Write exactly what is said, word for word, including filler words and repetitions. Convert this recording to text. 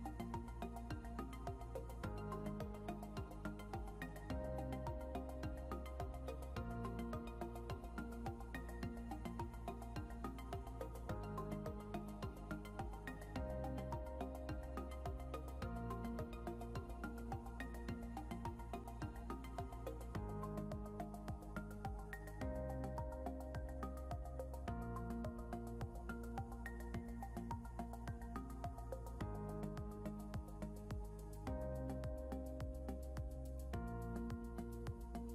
(no speech)